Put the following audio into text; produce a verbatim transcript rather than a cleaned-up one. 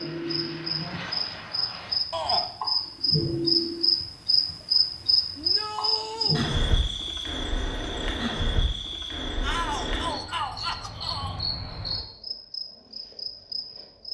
(no speech)